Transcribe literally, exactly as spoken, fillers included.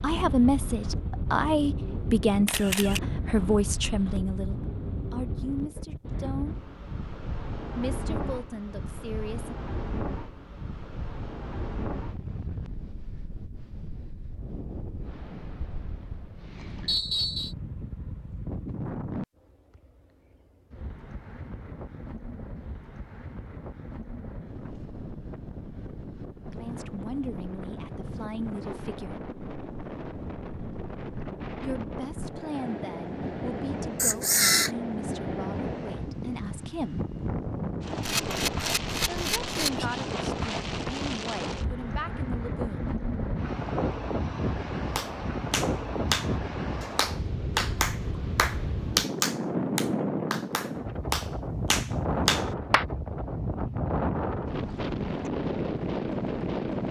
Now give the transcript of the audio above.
I have a message. I... began Sylvia, her voice trembling a little. Are you Mister Stone? Mister Fulton looked serious. Glanced wonderingly at the flying little figure. Your best plan, then, will be to go and see Mister Robert Waite and ask him. The Russian got it to being White, put him back in the lagoon.